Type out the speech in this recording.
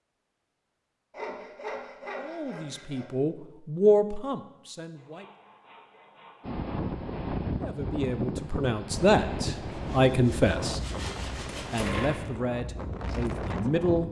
All these people wore pumps and white. Never be able to pronounce that, I confess. And left red over the middle